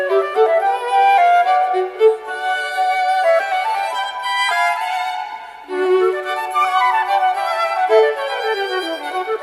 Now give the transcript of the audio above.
(no speech)